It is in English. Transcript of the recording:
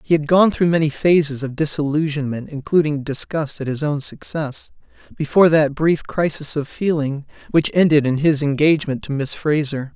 He had gone through many phases of disillusionment, including disgust at his own success, before that brief crisis of feeling which ended in his engagement to Miss Fraser.